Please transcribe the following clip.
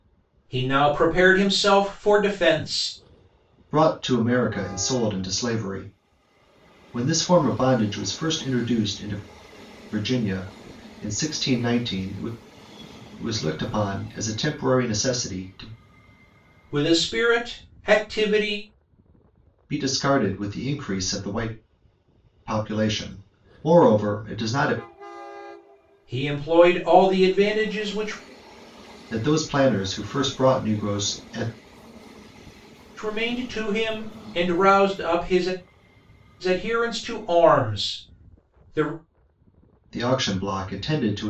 He now prepared himself for defense. Brought to America and sold into slavery. When this form of bondage was first introduced into Virginia in 1619, it was looked upon as a temporary necessity to, with a spirit, activity, be discarded with the increase of the white population. Moreover, it does not. He employed all the advantages which that those planters who first brought Negroes remained to him and roused up his adherents to arms. The auction block intended to